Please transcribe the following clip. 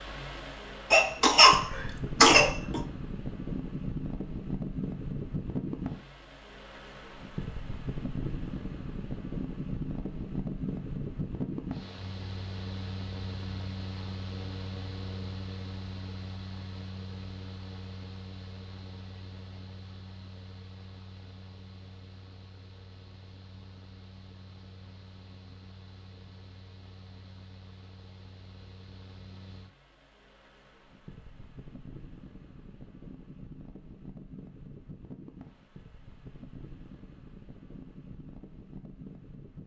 (no speech)